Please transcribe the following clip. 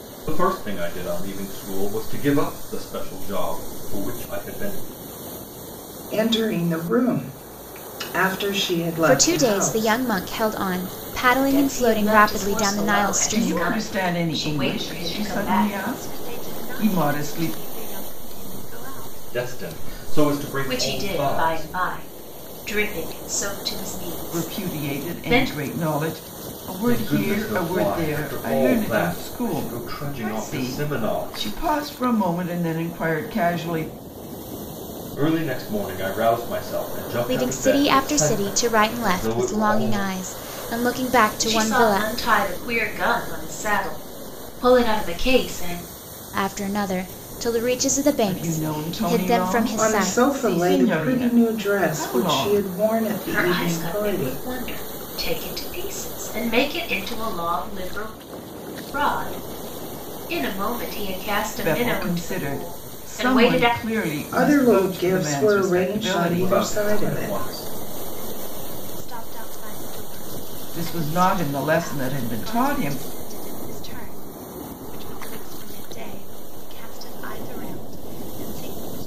The first thing I did on leaving school was to give up the special job for which I had been entering the room after she had left. For 2 days, the young monk held on, paddling and floating rapidly down the Nile stream. Do you understand any English? She suddenly asked. He modestly destined so as to break which he did by and by, dripping and soaked to his knees. Repudiated any great knowledge. A word here, a word there. I learned it in school. She paused for a moment and then inquired casually. Early next morning, I roused myself and jumped leaving city after city to right and left with longing eyes, and looking back to one villa. She saw untie a queer gun on his saddle, pull it out of the case, and after another, till the reaches of the banks hid them from his sight. On the sofa lay the pretty new dress which she had worn at the evening party. Wonder, take it to pieces and make it into a long liberal rod. In a moment, he had cast a minnow into the pool. And waited at clearly. Other little gifts were arranged on either side of it. This was not in the lesson that had been taught him.